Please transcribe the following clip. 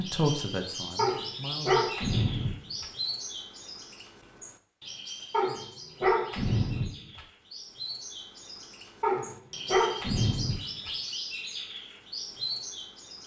talks at that time, Miles...